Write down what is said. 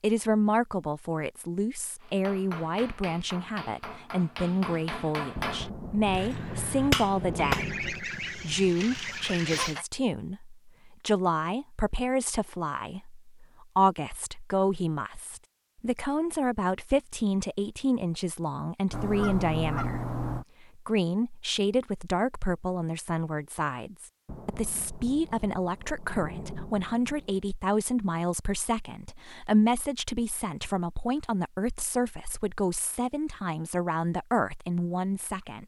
It is remarkable for its loose, airy, wide-branching habit and thin gray foliage. May sings all the day. June changes his tune. July prepares to fly. August, go he must. The cones are about 15 to 18 inches long and 3 in diameter. Green, shaded with dark purple on their sunward sides. At the speed of an electric current, 180,000 miles per second, a message to be sent from a point on the Earth's surface would go 7 times around the Earth in 1 second.